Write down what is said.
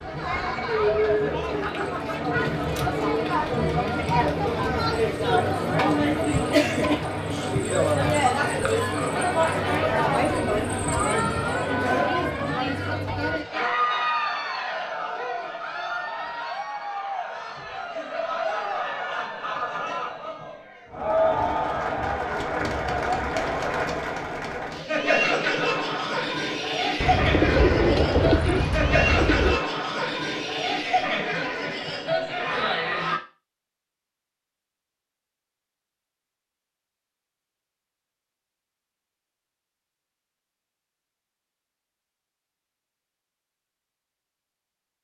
(no speech)